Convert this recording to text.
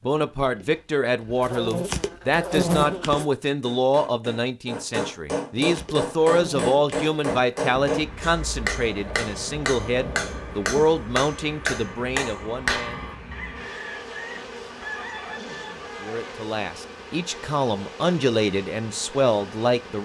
Bonaparte victor at Waterloo. That does not come within the law of the 19th century. These plethoras of all human vitality concentrated in a single head, the world mounting to the brain of one man. Were it to last. Each column undulated and swelled like the